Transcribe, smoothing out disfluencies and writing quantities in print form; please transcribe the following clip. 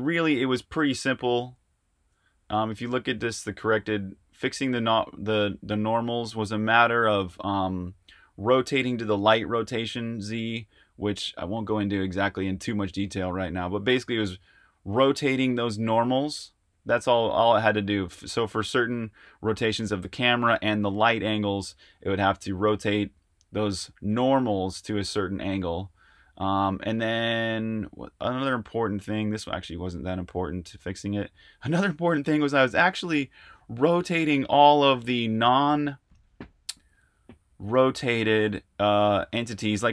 Really, it was pretty simple. If you look at this, the corrected, fixing the normals was a matter of rotating to the light rotation Z, which I won't go into exactly in too much detail right now, but basically it was rotating those normals. That's all it had to do. So for certain rotations of the camera and the light angles, it would have to rotate those normals to a certain angle. And then another important thing, this actually wasn't that important to fixing it. Another important thing was I was actually rotating all of the non-rotated entities. Like